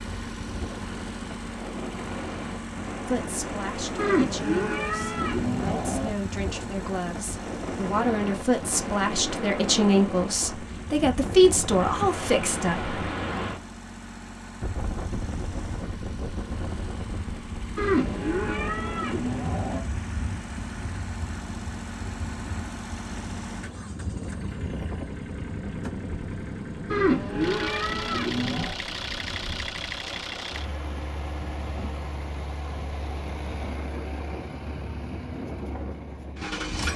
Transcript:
Foot splashed the itching ankles. Light snow drenched their gloves. The water underfoot splashed their itching ankles. They got the feed store all fixed up.